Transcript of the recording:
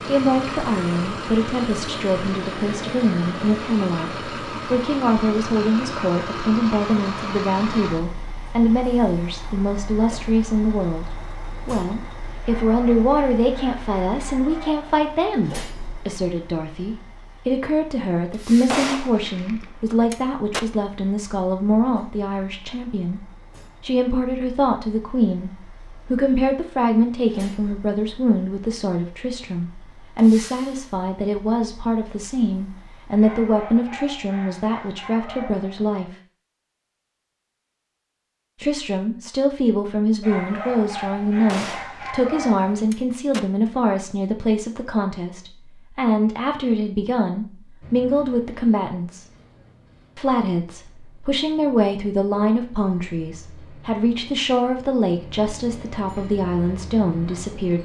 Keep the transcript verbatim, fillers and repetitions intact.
He embarked for Ireland, but a tempest drove him to the coast of England near Camelot, where King Arthur was holding his court, attended by the knights of the Round Table, and many others, the most illustrious in the world. Well, if we're underwater, they can't fight us, and we can't fight them, asserted Dorothy. It occurred to her that the missing portion was like that which was left in the skull of Moraunt, the Irish champion. She imparted her thought to the Queen, who compared the fragment taken from her brother's wound with the sword of Tristram, and was satisfied that it was part of the same, and that the weapon of Tristram was that which reft her brother's life. Tristram, still feeble from his wound, rose during the night, took his arms and concealed them in a forest near the place of the contest, and, after it had begun, mingled with the combatants. Flatheads, pushing their way through the line of palm trees, had reached the shore of the lake just as the top of the island's dome disappeared